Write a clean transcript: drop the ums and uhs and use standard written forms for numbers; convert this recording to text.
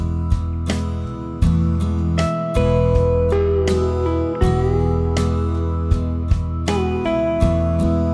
(no speech)